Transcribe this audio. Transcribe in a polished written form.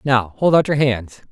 Now, hold out your hands.